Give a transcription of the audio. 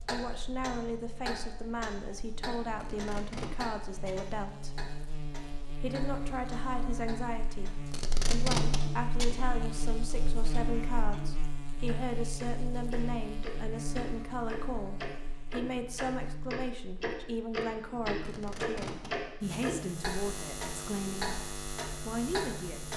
He watched narrowly the face of the man as he told out the amount of the cards as they were dealt. He did not try to hide his anxiety, and when, after the telling of some 6 or 7 cards, he heard a certain number named and a certain colour called, he made some exclamation which even Glencora could not hear. He hastened toward her, exclaiming, "Why, neither here!